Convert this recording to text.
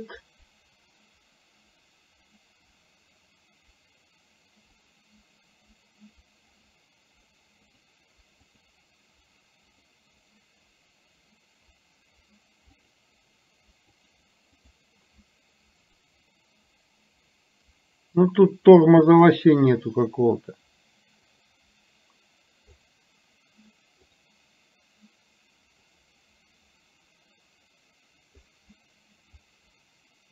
Ну тут тормоза вообще нету какого-то.